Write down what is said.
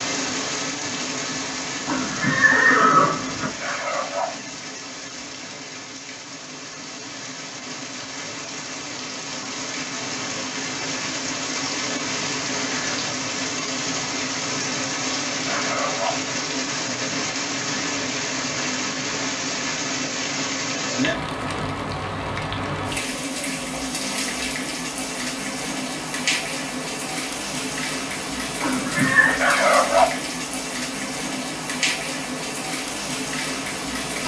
(no speech)